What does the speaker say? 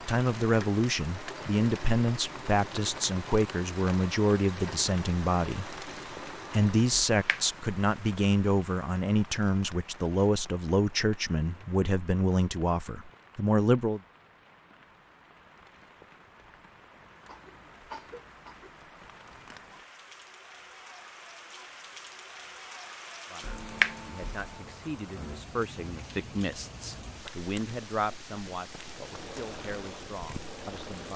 At the time of the Revolution, the Independents, Baptists, and Quakers were a majority of the dissenting body, and these sects could not be gained over on any terms which the lowest of low churchmen would have been willing to offer. The more liberal had not succeeded in dispersing the thick mists. The wind had dropped somewhat, but was still fairly strong.